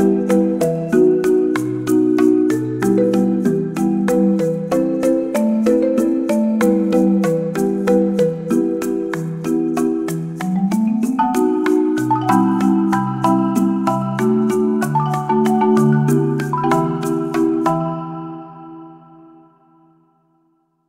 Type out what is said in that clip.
(no speech)